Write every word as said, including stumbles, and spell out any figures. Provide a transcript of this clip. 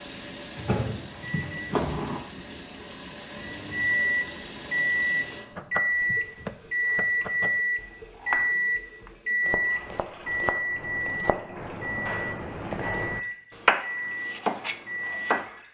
(no speech)